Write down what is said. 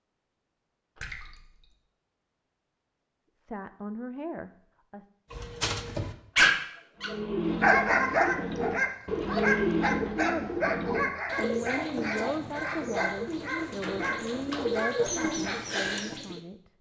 Sat on her hair. A And when he rose out of the water, there were 3 red tabbies floating upon it.